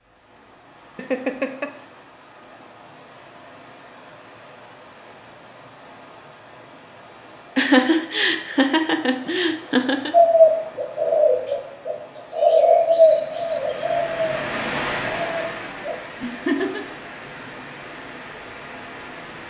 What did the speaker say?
(no speech)